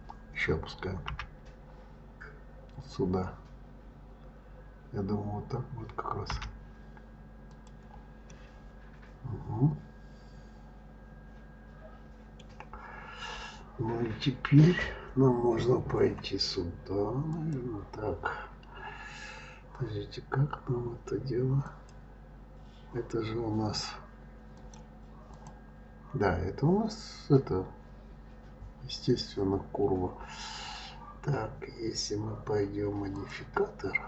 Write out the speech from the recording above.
Еще опускаем. Сюда. Я думаю, вот так будет как раз. Угу. Ну и теперь нам можно пойти сюда, наверное, так. Подождите, как нам это дело? Это же у нас... Да, это у нас, это, естественно, курва. Так, если мы пойдем в модификатор,